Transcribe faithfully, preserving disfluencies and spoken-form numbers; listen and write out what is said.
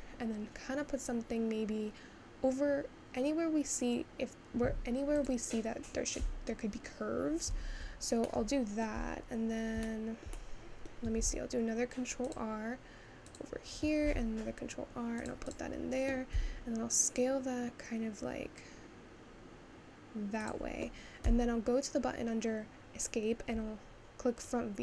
and then kind of put something maybe over anywhere we see if we're anywhere we see that there should there could be curves. So I'll do that, and then let me see, I'll do another control R over here and another control R, and I'll put that in there, and then I'll scale that kind of like that way, and then I'll go to the button under escape and I'll click front